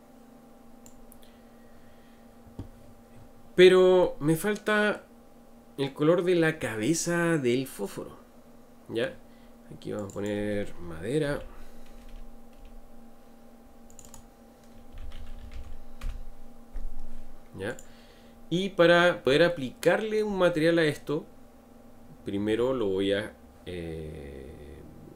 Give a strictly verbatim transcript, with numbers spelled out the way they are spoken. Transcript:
Pero me falta el color de la cabeza del fósforo. ¿Ya? Aquí vamos a poner madera. ¿Ya? Y para poder aplicarle un material a esto, primero lo voy a eh,